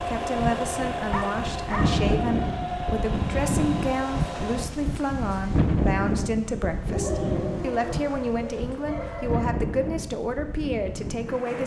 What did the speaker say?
Captain Levison, unwashed, unshaven, with a dressing gown loosely flung on, bounced into breakfast. You left here when you went to England. You will have the goodness to order Pierre to take away the